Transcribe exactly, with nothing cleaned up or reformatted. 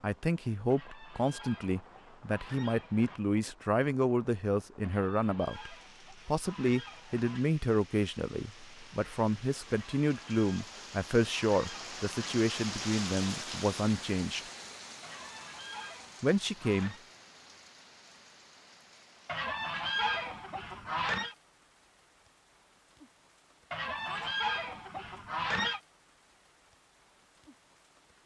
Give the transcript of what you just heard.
I think he hoped constantly that he might meet Louise driving over the hills in her runabout. Possibly he did meet her occasionally, but from his continued gloom, I felt sure the situation between them was unchanged. When she came,